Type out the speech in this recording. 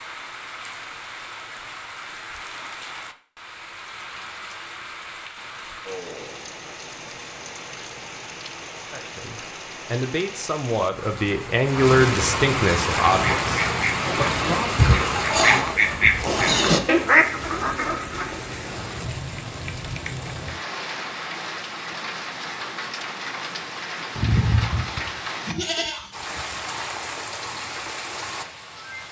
and abates somewhat of the angular distinctness of objects. A